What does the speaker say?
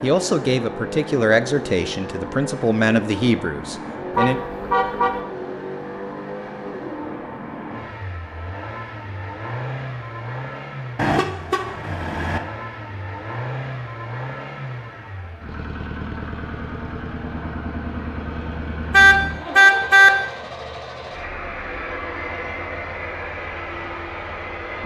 He also gave a particular exhortation to the principal men of the Hebrews, and